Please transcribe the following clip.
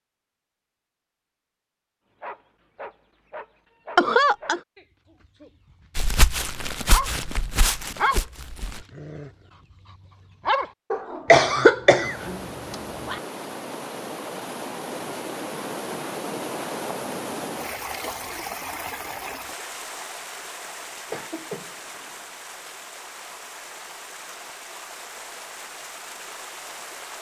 (no speech)